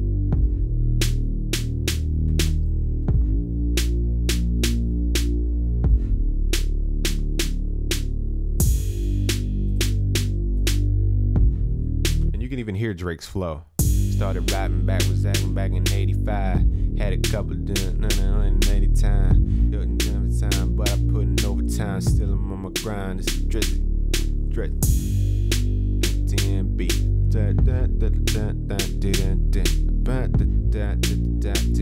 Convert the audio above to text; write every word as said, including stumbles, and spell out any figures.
And you can even hear Drake's flow. Started rapping back, was acting back in eighty-five. Had a couple of done, no, no, in eighty time. Doing every time, but I put in overtime. Still I'm on my grind. It's drizzy, drizzy. D M B. Da da da da da da da da da da da da.